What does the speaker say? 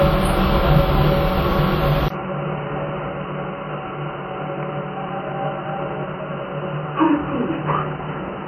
(no speech)